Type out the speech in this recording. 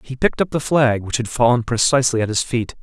He picked up the flag which had fallen precisely at his feet.